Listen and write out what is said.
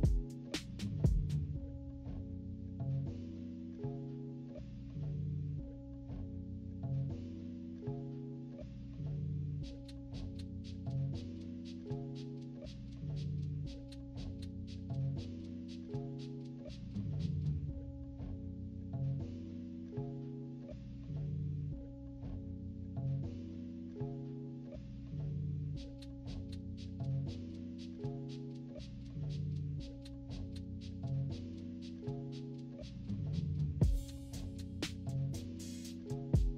(no speech)